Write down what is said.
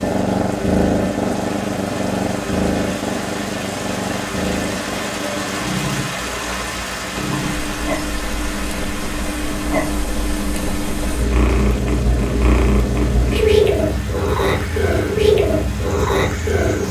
(no speech)